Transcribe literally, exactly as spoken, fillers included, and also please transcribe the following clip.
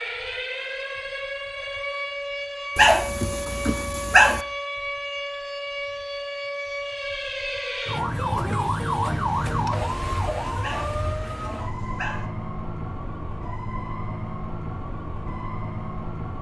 (no speech)